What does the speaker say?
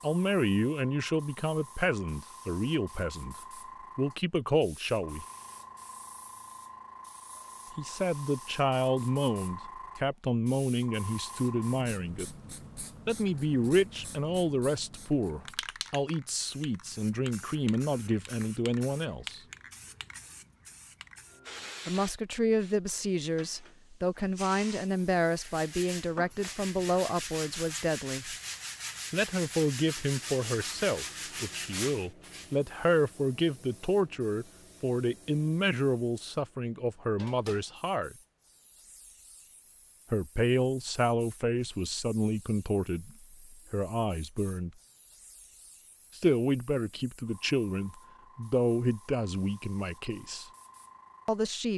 I'll marry you and you shall become a peasant, a real peasant. We'll keep a colt, shall we? He said the child moaned, kept on moaning, and he stood admiring it. Let me be rich and all the rest poor. I'll eat sweets and drink cream and not give any to anyone else. The musketry of the besiegers, though confined and embarrassed by being directed from below upwards, was deadly. Let her forgive him for herself, if she will. Let her forgive the torturer for the immeasurable suffering of her mother's heart. Her pale, sallow face was suddenly contorted. Her eyes burned. Still, we'd better keep to the children, though it does weaken my case. All the sheep